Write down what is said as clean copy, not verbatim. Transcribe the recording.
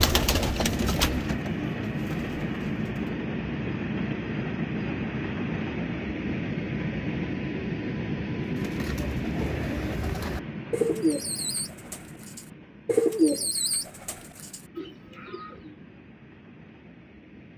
(no speech)